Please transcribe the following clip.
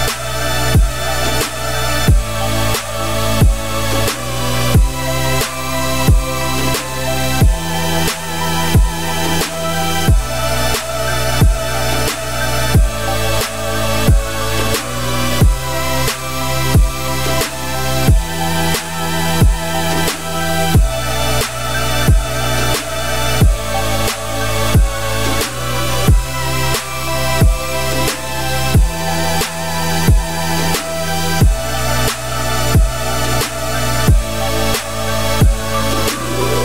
(no speech)